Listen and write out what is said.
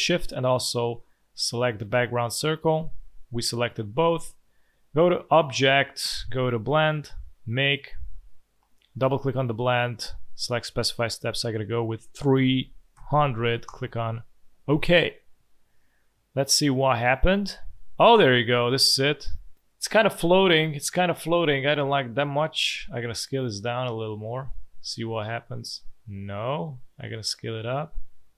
Shift and also select the background circle. We selected both. Go to Object, go to Blend, Make, double click on the blend, select Specify Steps. I gotta go with 300, click on OK. Let's see what happened. Oh, there you go, this is it. It's kind of floating, I don't like it that much. I'm gonna scale this down a little more, see what happens. No, I'm gonna scale it up.